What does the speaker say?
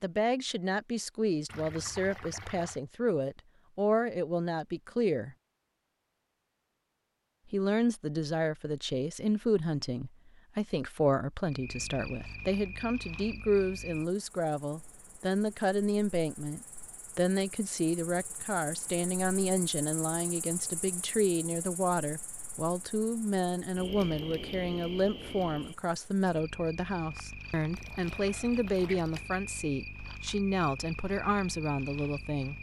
The bag should not be squeezed while the syrup is passing through it, or it will not be clear. He learns the desire for the chase in food hunting. I think 4 are plenty to start with. They had come to deep grooves in loose gravel, then the cut in the embankment. Then they could see the wrecked car standing on the engine and lying against a big tree near the water, while 2 men and a woman were carrying a limp form across the meadow toward the house. And placing the baby on the front seat, she knelt and put her arms around the little thing.